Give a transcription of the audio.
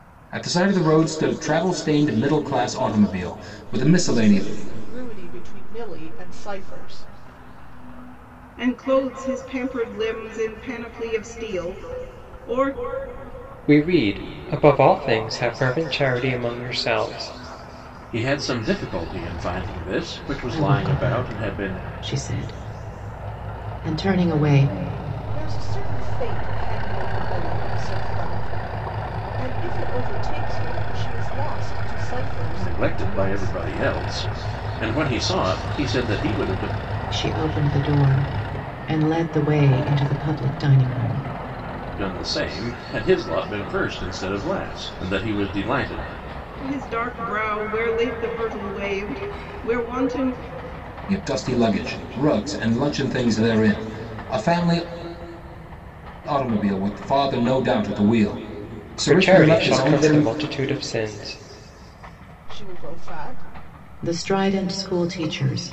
At the side of the road stood a travel-stained middle-class automobile, with a miscellany congruity between Millie and Cyphers. And clothes his pampered limbs in panoply of steel, or... We read, above all things have fervent charity among yourselves. He had some difficulty in finding this, which was lying about and had been... she said, and turning away. There's a certain fate hanging over Millie, said Clement, and if it overtakes her, she is lost to Cyphers. Neglected by everybody else, and when he saw it, he said that he would have been... She opened the door and led the way into the public dining room. Done the same, had his lot been first instead of last, and that he was delighted. His dark brow, where late the myrtle waved, where wanton... Yet dusty luggage, rugs, and luncheon things therein. A family automobile with the father no doubt at the wheel. Sir Charity shall cover the multitude of sins. She will grow fat. The strident school teachers